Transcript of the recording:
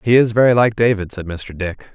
"He is very like David," said Mr. Dick.